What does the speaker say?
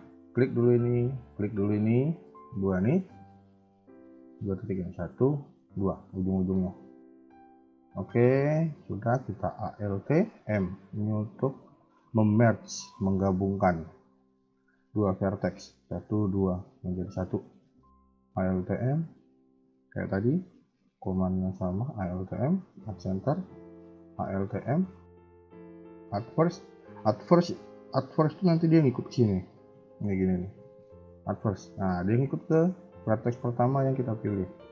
klik dulu ini, 2 nih, 2 titik yang 1, 2 ujung-ujungnya. Oke, sudah, kita Alt M ini untuk memerge, menggabungkan 2 vertex 1 2 menjadi 1. Alt M kayak tadi, komandnya sama, Alt M, Add Center, Alt M, Add First itu nanti dia ngikut sini, ini gini nih, Add First. Nah, dia ngikut ke vertex pertama yang kita pilih.